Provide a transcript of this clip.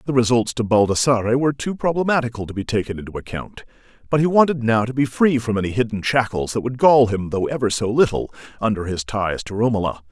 The results to Baldassare were too problematical to be taken into account, but he wanted now to be free from any hidden shackles that would gall him, though ever so little, under his ties to Romola.